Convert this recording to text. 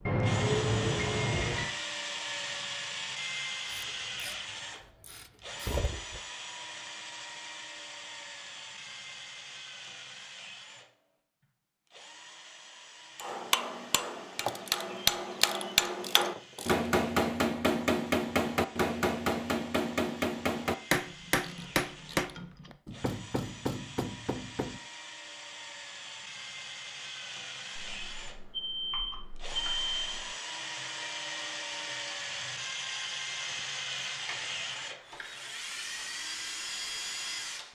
(no speech)